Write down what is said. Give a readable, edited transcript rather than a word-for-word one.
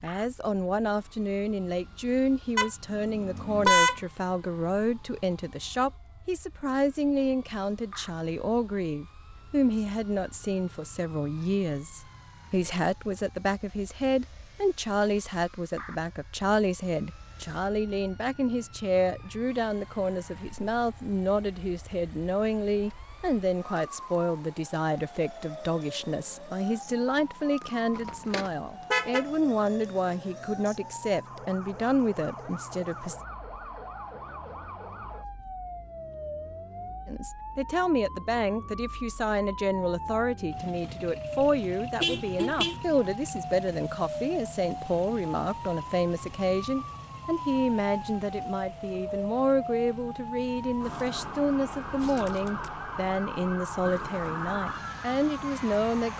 As on one afternoon in late June he was turning the corner of Trafalgar Road to enter the shop, he surprisingly encountered Charlie Orgreave, whom he had not seen for several years. His hat was at the back of his head, and Charlie's hat was at the back of Charlie's head. Charlie leaned back in his chair, drew down the corners of his mouth, nodded his head knowingly, and then quite spoiled the desired effect of doggishness by his delightfully candid smile. Edwin wondered why he could not accept and be done with it, instead of They tell me at the bank that if you sign a general authority to me to do it for you, that will be enough. Hilda, this is better than coffee, as St. Paul remarked on a famous occasion, and he imagined that it might be even more agreeable to read in the fresh stillness of the morning than in the solitary night. And it was known that